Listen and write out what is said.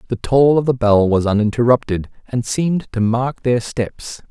The toll of the bell was uninterrupted and seemed to mark their steps.